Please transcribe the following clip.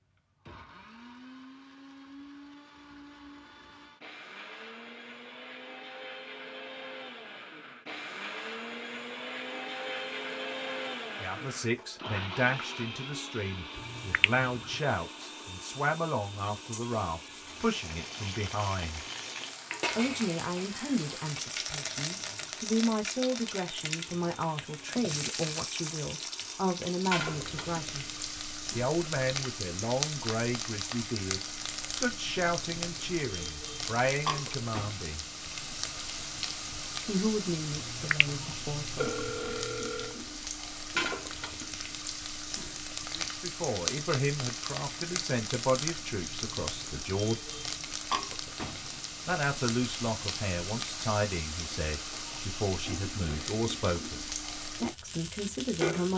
The other 6 then dashed into the stream with loud shouts and swam along after the raft, pushing it from behind. Originally I intended anticipation to be my sole digression from my art or trade, or what you will, of an imaginative writer. The old men with their long grey grizzly beards stood shouting and cheering, praying and commanding. He who would name it the lay of the foresight. Before, Ibrahim had craftily sent a body of troops across the Jordan. That outer loose lock of hair once tied in, he said, before she had moved or spoken. Jackson considered her